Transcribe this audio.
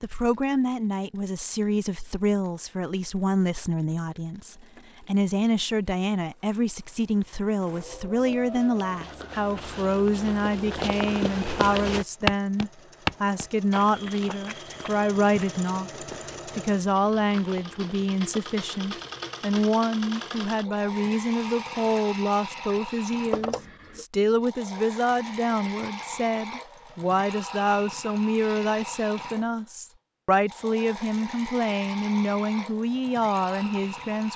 The program that night was a series of thrills for at least one listener in the audience, and as Anne assured Diana, every succeeding thrill was thrillier than the last. "How frozen I became and powerless then! Ask it not, reader, for I write it not, because all language would be insufficient, and one who had by reason of the cold lost both his ears, still with his visage downward, said, 'Why dost thou so mirror thyself in us? Rightfully of him complain, in knowing who ye are and his transgression.'